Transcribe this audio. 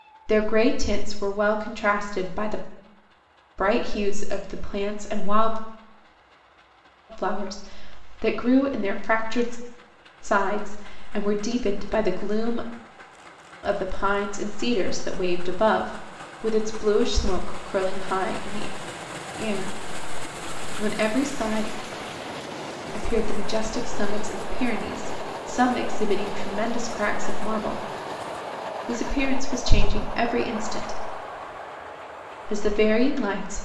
Their gray tints were well contrasted by the bright hues of the plants and wild flowers that grew in their fractured sides, and were deepened by the gloom of the pines and cedars that waved above, with its bluish smoke curling high in the air. On every side appeared the majestic summits of the Pyrenees, some exhibiting tremendous cracks of marble, whose appearance was changing every instant, as the varying lights